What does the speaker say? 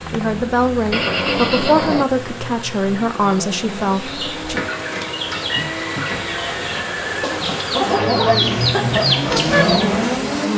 She heard the bell ring, but before her mother could catch her in her arms as she fell,